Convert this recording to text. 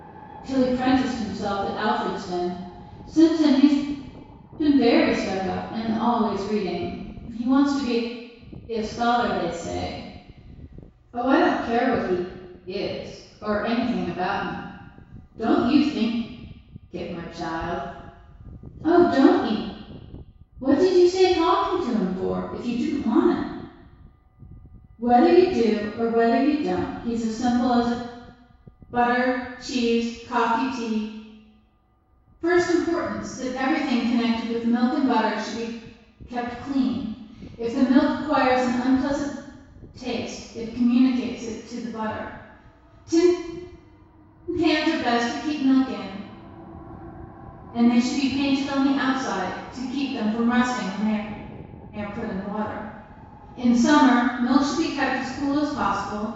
till he apprenticed himself at Alfredston. Since then he's been very stuck up and always reading. He wants to be a scholar, they say. Oh, I don't care what he is, or anything about him. Don't you think it, my child? Oh, don't you? What did you say talking to him for, if you didn't want him? Whether you do or whether you don't, he's as simple as a butter, cheese, coffee, tea. First importance, that everything connected with milk and butter should be kept clean. If the milk acquires an unpleasant taste, it communicates it to the butter. Tin pans are best to keep milk in, and they should be painted on the outside to keep them from rusting when they are put in water. In summer, milk should be kept as cool as possible.